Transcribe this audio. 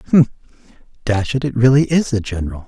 Dash it, it really is a general.